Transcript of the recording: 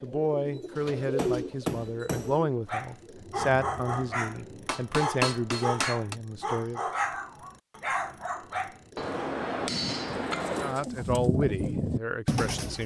The boy, curly-headed like his mother and glowing with health, sat on his knee, and Prince Andrew began telling him the story of not at all witty. Their expression seemed